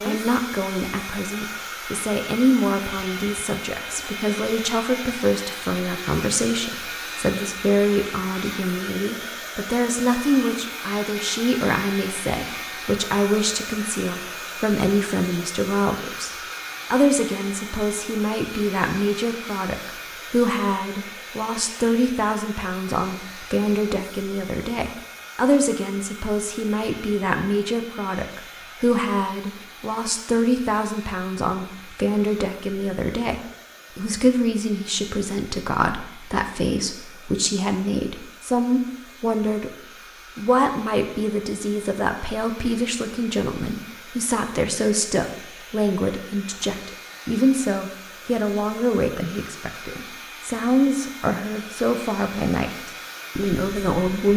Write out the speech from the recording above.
I am not going at present to say any more upon these subjects, because Lady Chelford prefers to further our conversation, said this very odd young lady, but there is nothing which either she or I may say, which I wish to conceal from any friend of Mr. Wilder's. Others again suppose he might be that Major Craddock, who had lost £30,000 on Vanderdecken the other day. Others again suppose he might be that Major Craddock, who had lost £30,000 on Vanderdecken the other day. It was good reason he should present to God that face which he had made. Some wondered what might be the disease of that pale, peevish-looking gentleman who sat there so still, languid, and dejected. Even so, he had a longer wait than he expected. Sounds are heard so far by night, lean over the old wound